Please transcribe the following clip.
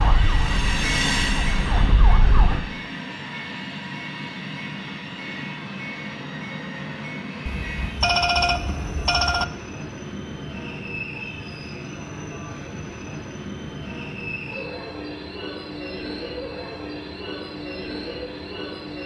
(no speech)